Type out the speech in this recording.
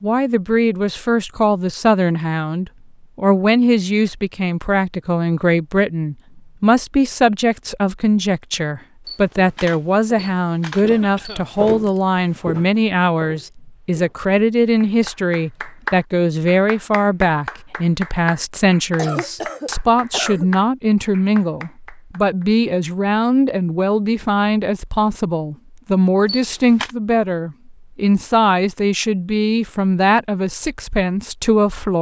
Why the breed was first called the Southern Hound, or when his use became practical in Great Britain, must be subjects of conjecture, but that there was a hound good enough to hold the line for many hours is accredited in history that goes very far back into past centuries. Spots should not intermingle, but be as round and well-defined as possible. The more distinct the better. In size they should be from that of a sixpence to a florin.